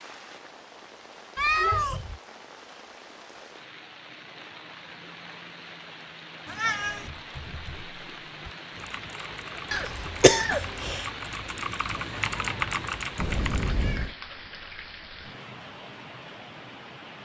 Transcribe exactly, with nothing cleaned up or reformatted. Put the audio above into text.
(no speech)